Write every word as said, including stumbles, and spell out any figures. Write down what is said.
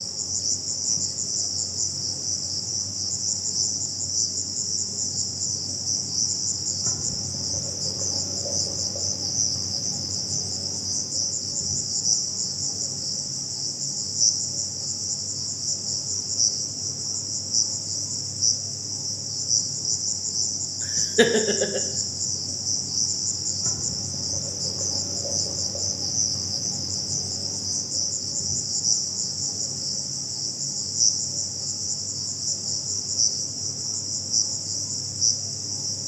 (no speech)